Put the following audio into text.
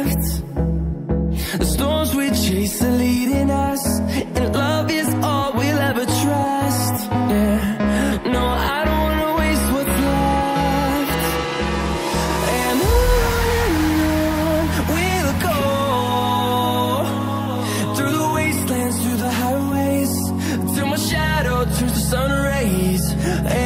The storms we chase are leading us, and love is all we'll ever trust. Yeah, no, I don't wanna waste what's left. And on we'll go, through the wastelands, through the highways, till my shadow turns to sun rays.